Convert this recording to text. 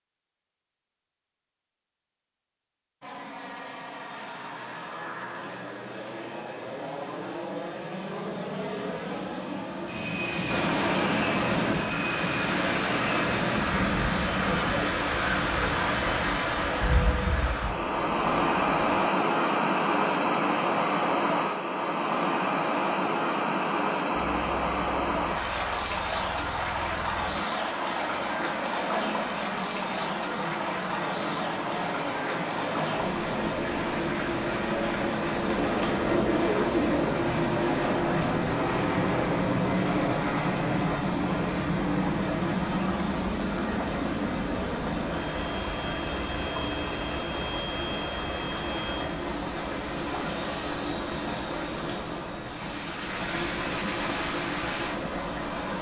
(no speech)